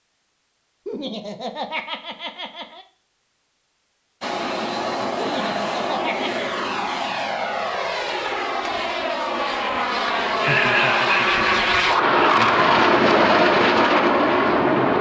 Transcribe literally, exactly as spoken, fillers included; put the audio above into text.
(no speech)